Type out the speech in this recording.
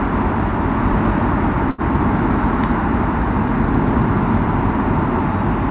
(no speech)